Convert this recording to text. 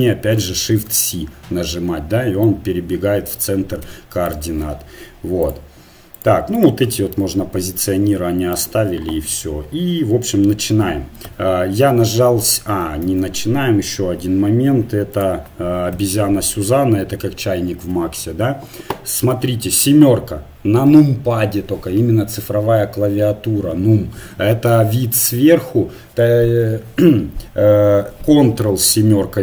И опять же Shift-C нажимать, да, и он перебегает в центр координат. Вот. Так, ну вот эти вот можно позиционирование оставили и все. И в общем начинаем. Я нажал, не начинаем, еще один момент. Это обезьяна Сюзанна, это как чайник в Максе, да. Смотрите, 7 на нумпаде только, именно цифровая клавиатура, нум. Это вид сверху, Ctrl 7.